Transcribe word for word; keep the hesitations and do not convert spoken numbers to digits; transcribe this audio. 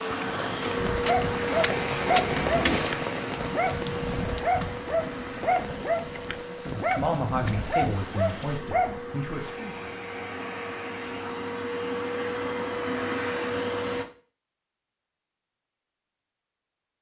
A small mahogany table was being hoisted into a street.